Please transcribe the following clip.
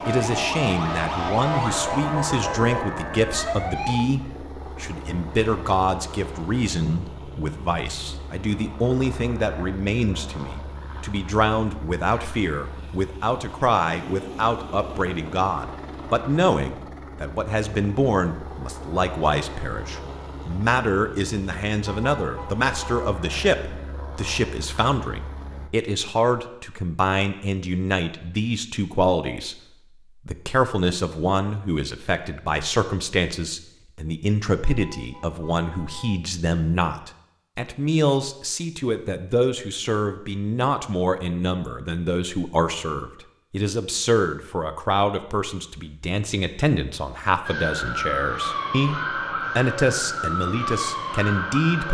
It is a shame that one who sweetens his drink with the gifts of the bee should embitter God's gift reason with vice. I do the only thing that remains to me, to be drowned without fear, without a cry, without upbraiding God, but knowing that what has been born must likewise perish. Matter is in the hands of another, the master of the ship. The ship is foundering. It is hard to combine and unite these two qualities, the carefulness of one who is affected by circumstances and the intrepidity of one who heeds them not. At meals, see to it that those who serve be not more in number than those who are served. It is absurd for a crowd of persons to be dancing attendance on half a dozen chairs. Anytus and Miletus can indeed